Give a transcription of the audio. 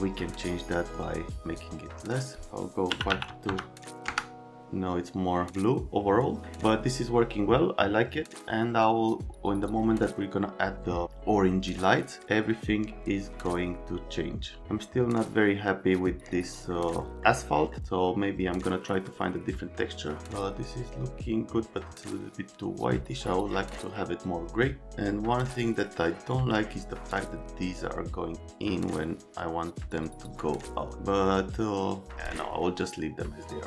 We can change that by making it less. I'll go back to, no, it's more blue overall, but this is working well. I like it. And in the moment that we're gonna add the orangey lights, everything is going to change. I'm still not very happy with this asphalt, so maybe I'm gonna try to find a different texture. This is looking good, but it's a little bit too whitish. I would like to have it more gray. And one thing that I don't like is the fact that these are going in when I want them to go out. But yeah, no, I will just leave them as they are.